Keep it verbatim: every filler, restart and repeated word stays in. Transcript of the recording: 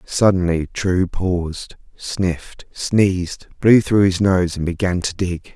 Suddenly Drew paused, sniffed, sneezed, blew through his nose and began to dig.